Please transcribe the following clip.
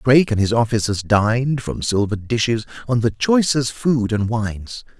Brake and his officers dined from silver dishes on the choicest food and wines.